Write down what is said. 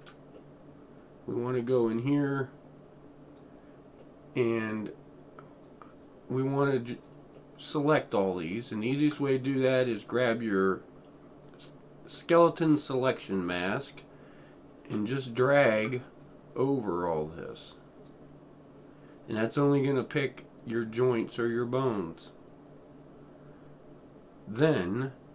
we want to go in here and we want to select all these, and the easiest way to do that is grab your skeleton selection mask and just drag over all this, and that's only going to pick your joints or your bones. Then